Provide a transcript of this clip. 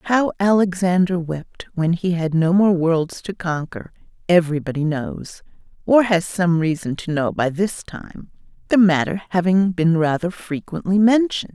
How Alexander wept when he had no more worlds to conquer, everybody knows, or has some reason to know by this time, the matter having been rather frequently mentioned.